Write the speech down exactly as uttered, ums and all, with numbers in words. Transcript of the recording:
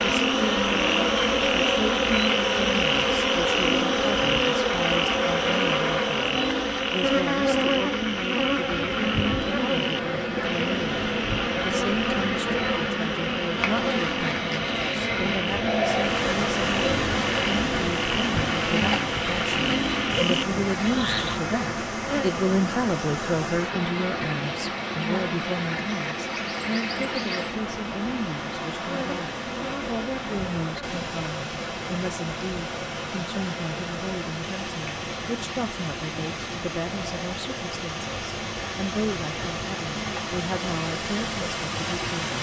Discipline is routine performance. Disciplined habit is caused by knowing what uh, responsibility need to be implemented clearly. At the same time, strictly try to hold not to the compromise just when the mechanism is available to communicate clearly without pressure. And if you will administer to that, it will infallibly throw her into your arms, where before my eyes I am capable of facing any news which may arrive. For what real news can come, unless indeed concerned my little void in the battle, which doth not relate to the battles of our circumstances? And those I call heavy, we have now our fair prospect of retrieving.